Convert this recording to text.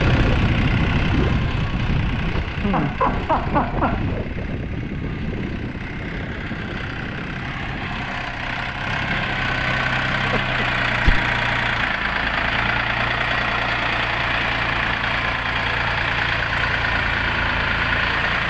(no speech)